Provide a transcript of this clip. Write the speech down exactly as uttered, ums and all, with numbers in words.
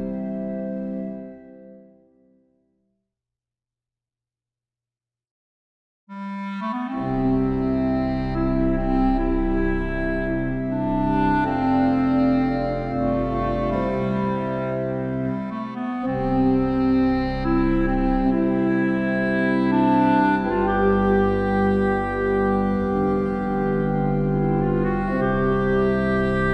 (no speech)